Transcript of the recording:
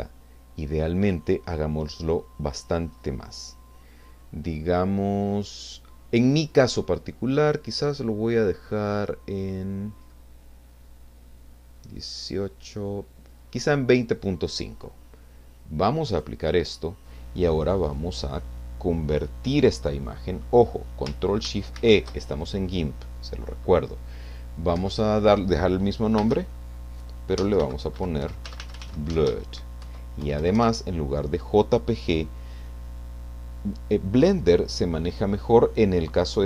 Idealmente hagámoslo bastante más. Digamos, en mi caso particular, quizás lo voy a dejar en 18, quizá en 20.5. Vamos a aplicar esto y ahora vamos a convertir esta imagen. Ojo, Control Shift E, estamos en GIMP, se lo recuerdo. Vamos a dejar el mismo nombre, pero le vamos a poner Blurred. Y además, en lugar de JPG, Blender se maneja mejor en el caso de